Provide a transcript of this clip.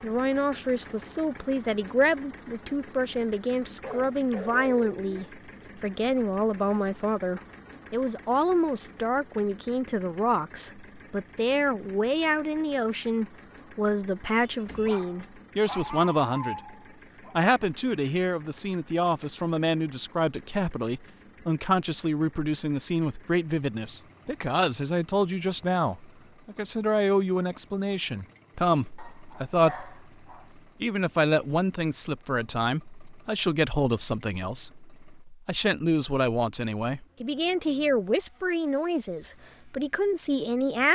The rhinoceros was so pleased that he grabbed the toothbrush and began scrubbing violently, forgetting all about my father. It was almost dark when he came to the rocks, but there, way out in the ocean, was the patch of green. Yours was one of 100. I happened, too, to hear of the scene at the office from a man who described it capitally, unconsciously reproducing the scene with great vividness. Because, as I told you just now, I consider I owe you an explanation. Come, I thought, even if I let one thing slip for a time, I shall get hold of something else. I shan't lose what I want anyway. He began to hear whispery noises, but he couldn't see any